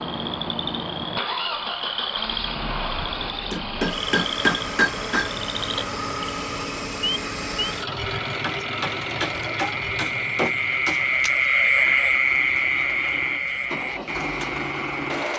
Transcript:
(no speech)